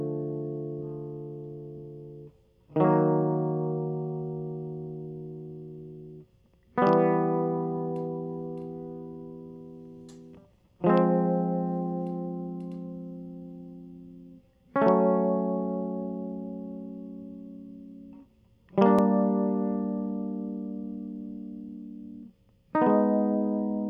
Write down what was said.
(no speech)